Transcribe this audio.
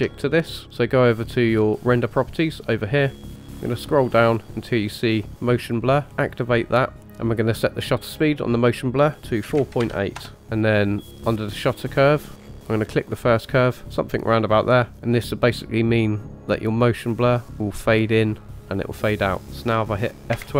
stick to this. So go over to your render properties over here. I'm going to scroll down until you see motion blur, activate that, and we're going to set the shutter speed on the motion blur to 4.8. And then under the shutter curve, I'm going to click the first curve, something around about there, and this will basically mean that your motion blur will fade in and it will fade out. So now if I hit F12,